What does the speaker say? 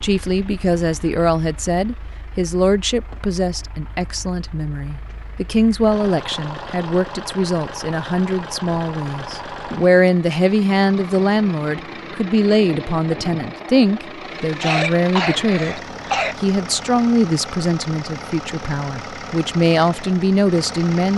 chiefly because, as the Earl had said, his lordship possessed an excellent memory. The Kingswell election had worked its results in 100 small ways, wherein the heavy hand of the landlord could be laid upon the tenant. Think, though John rarely betrayed it, he had strongly this presentiment of future power, which may often be noticed in men